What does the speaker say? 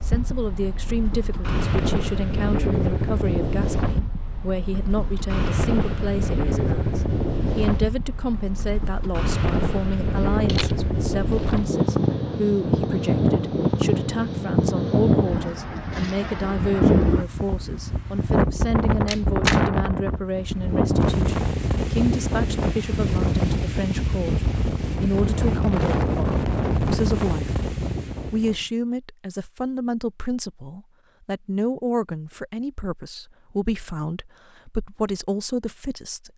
Sensible of the extreme difficulties which he should encounter in the recovery of Gascony, where he had not retained a single place in his hands, he endeavoured to compensate that loss by forming alliances with several princes, who, he projected, should attack France on all quarters, and make a diversion of her forces. On Philip sending an envoy to demand reparation and restitution, the king despatched the Bishop of London to the French court, in order to accommodate the quarrel. Purposes of life. We assume it as a fundamental principle that no organ for any purpose will be found but what is also the fittest